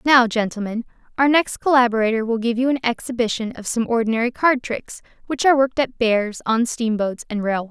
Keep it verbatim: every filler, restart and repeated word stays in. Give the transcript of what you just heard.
Now, gentlemen, our next collaborator will give you an exhibition of some ordinary card tricks, which are worked at fairs, on steamboats, and railways.